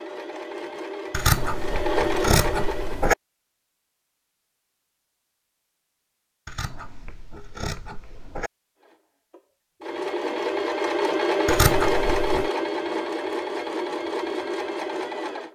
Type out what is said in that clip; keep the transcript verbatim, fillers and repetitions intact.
(no speech)